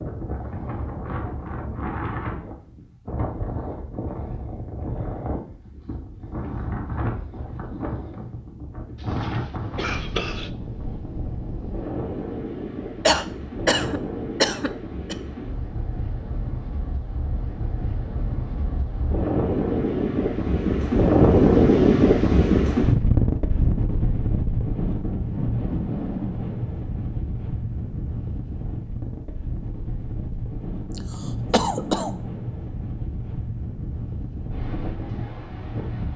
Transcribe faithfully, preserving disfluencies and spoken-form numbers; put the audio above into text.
(no speech)